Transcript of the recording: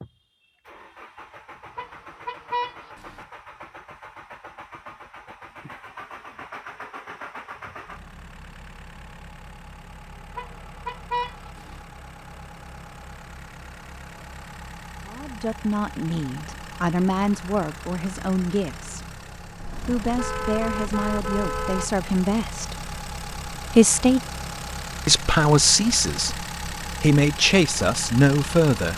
God doth not need either man's work or his own gifts. Who best bear his mild yoke, they serve him best. His state, his power ceases. He may chase us no further.